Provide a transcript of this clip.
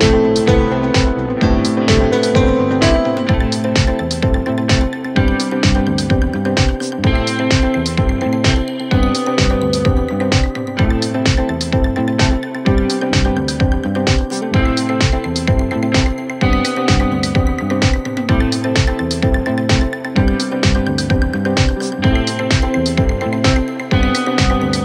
(no speech)